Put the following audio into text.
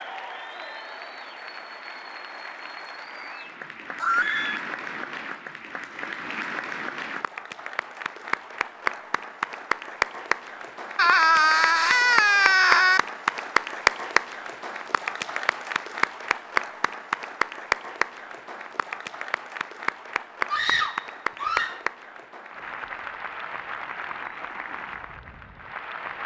(no speech)